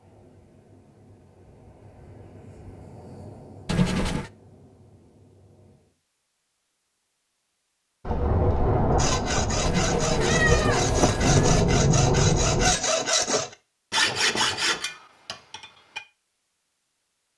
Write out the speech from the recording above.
(no speech)